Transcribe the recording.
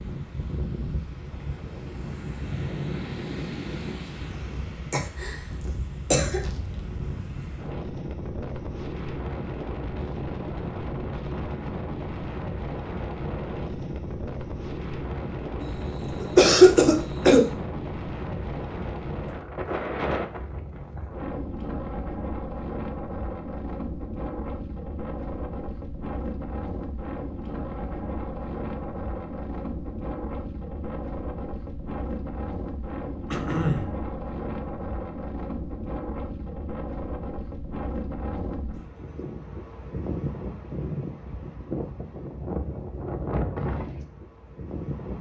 (no speech)